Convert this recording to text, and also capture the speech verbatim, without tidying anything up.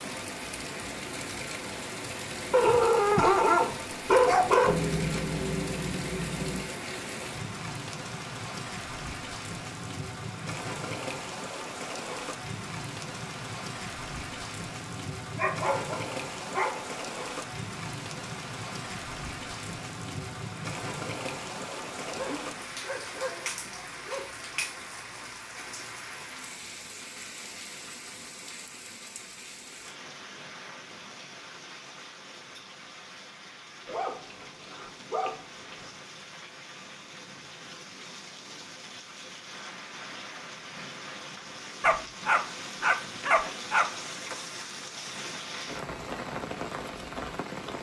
(no speech)